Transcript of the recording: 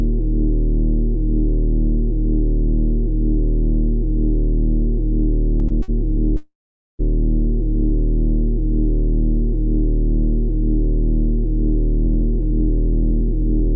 (no speech)